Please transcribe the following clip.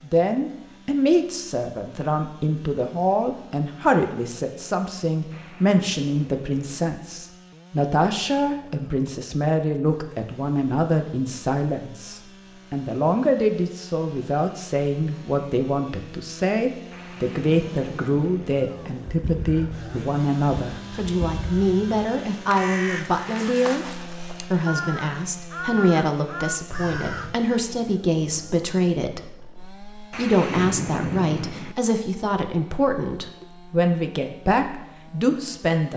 Then a maidservant ran into the hall and hurriedly said something mentioning the princess. Natásha and Princess Mary looked at one another in silence, and the longer they did so without saying what they wanted to say, the greater grew their antipathy to one another. "Would you like me better if I were your butler, dear?" her husband asked. Henrietta looked disappointed, and her steady gaze betrayed it. "You don't ask that right, as if you thought it important." "When we get back, do spend the